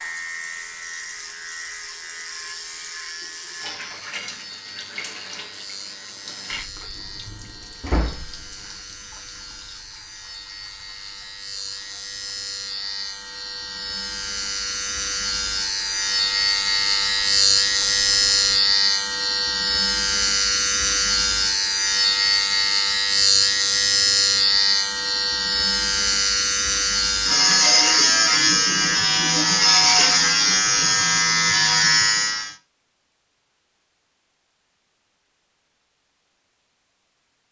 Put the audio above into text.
(no speech)